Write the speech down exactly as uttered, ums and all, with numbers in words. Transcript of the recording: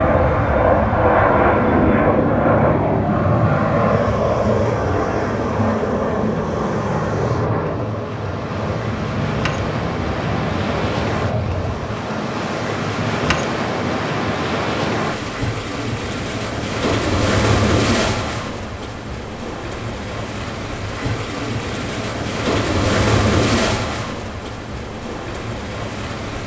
(no speech)